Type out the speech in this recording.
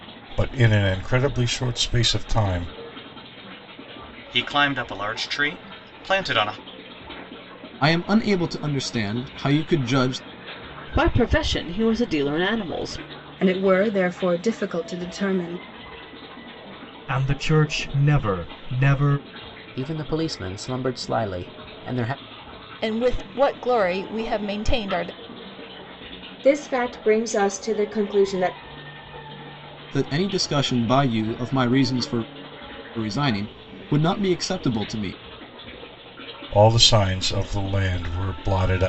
but in an incredibly short space of time. He climbed up a large tree, planted on a... I am unable to understand how you could judge... By profession, he was a dealer in animals, and it were, therefore, difficult to determine. And the church never... Even the policemen slumbered slyly, and And with what glory we have maintained our... This fact brings us to the conclusion that any discussion by you of my reasons for resigning would not be acceptable to me. All the signs of the land were blotted out.